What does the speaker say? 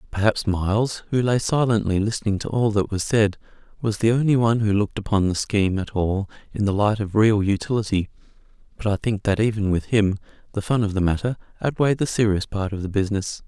Perhaps Miles, who lay silently listening to all that was said, was the only one who looked upon the scheme at all in the light of real utility. But I think that even with him, the fun of the matter outweighed the serious part of the business.